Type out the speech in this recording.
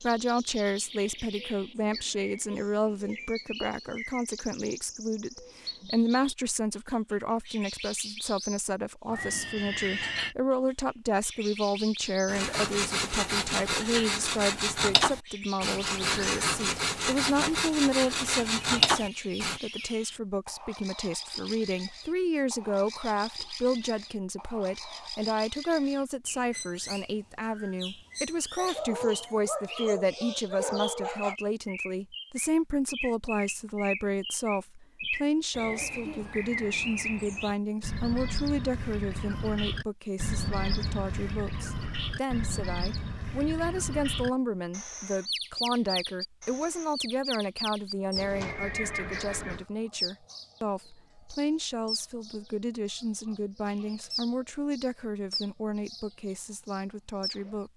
Fragile chairs, lace petticoat, lampshades, and irrelevant bric-a-brac are consequently excluded, and the master's sense of comfort often expresses itself in a set of office furniture. A roller-top desk, a revolving chair, and others of the puffy type are really described as the accepted model of a luxurious seat. It was not until the middle of the 17th century that the taste for books became a taste for reading. 3 years ago, Kraft, Bill Judkins, a poet, and I took our meals at Cypher's on 8th Avenue. It was Kraft who first voiced the fear that each of us must have held latently. The same principle applies to the library itself. Plain shelves filled with good editions and good bindings are more truly decorative than ornate bookcases lined with tawdry books. Then, said I, when you led us against the lumberman, the Klondiker, it wasn't altogether on account of the unerring artistic adjustment of nature. Plain shelves filled with good editions and good bindings are more truly decorative than ornate bookcases lined with tawdry books.